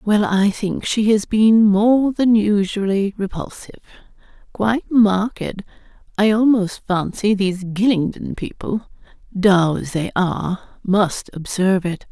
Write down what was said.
Well, I think she has been more than usually repulsive. Quite marked. I almost fancy these Gillingden people, dull as they are, must observe it.